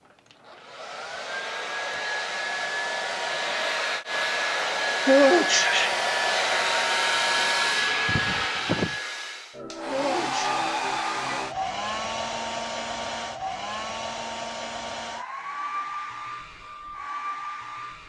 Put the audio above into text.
(no speech)